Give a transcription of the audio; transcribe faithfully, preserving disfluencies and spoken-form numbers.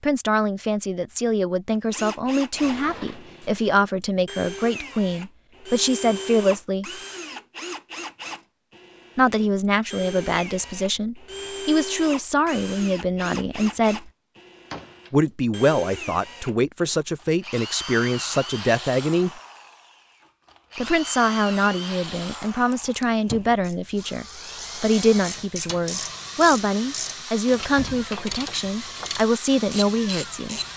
Prince Darling fancied that Celia would think herself only too happy if he offered to make her a great queen, but she said fearlessly, not that he was naturally of a bad disposition. He was truly sorry when he had been naughty, and said, "Would it be well, I thought, to wait for such a fate and experience such a death agony?" The prince saw how naughty he had been and promised to try and do better in the future, but he did not keep his word. "Well, Bunny, as you have come to me for protection, I will see that nobody hurts you.